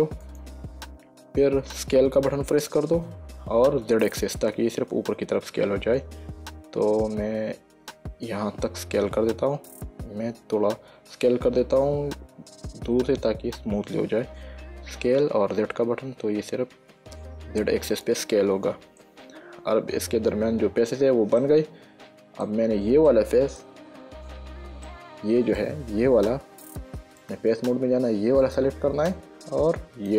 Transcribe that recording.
फिर स्केल का button press कर दो और Z एक्सेस, ताकि ये सिर्फ ऊपर की तरफ स्केल हो जाए। तो मैं यहाँ तक स्केल कर देता हूँ, मैं थोड़ा स्केल कर देता हूँ दूर से ताकि स्मूथली हो जाए। स्केल और Z का बटन, तो ये सिर्फ Z एक्सेस पे स्केल होगा। अब इसके दरमियान जो फेसेस है वो बन गए। अब मैंने ये वाला फेस, ये जो है ये वाला फेस मोड में जाना है, ये वाला सेलेक्ट करना है और ये